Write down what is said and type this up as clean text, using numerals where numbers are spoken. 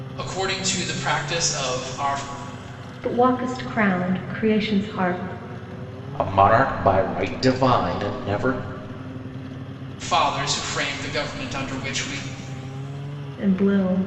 according to the practice of our... But walkest crowned, creation's heart. A monarch by right divine and never... Fathers who framed the government under which we... And bloom.